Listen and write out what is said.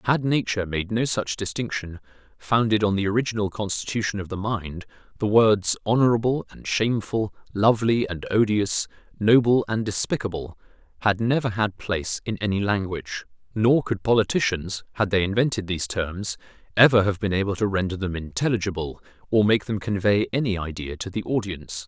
Had nature made no such distinction, founded on the original constitution of the mind, the words honourable and shameful, lovely and odious, noble and despicable, had never had place in any language, nor could politicians, had they invented these terms, ever have been able to render them intelligible or make them convey any idea to the audience.